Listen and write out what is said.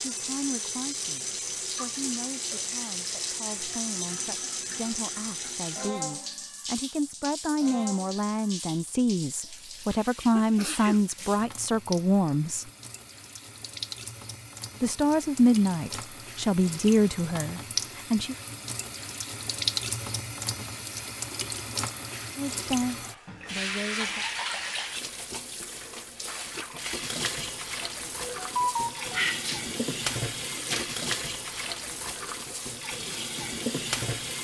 His time requires you, for he knows the terms that call fame on such gentle acts as these, and he can spread thy name o'er lands and seas, whatever clime the sun's bright circle warms. The stars of midnight shall be dear to her, and she would stand the way with her.